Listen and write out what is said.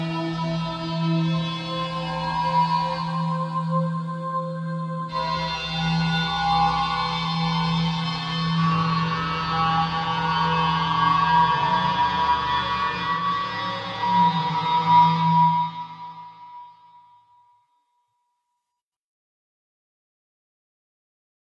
(no speech)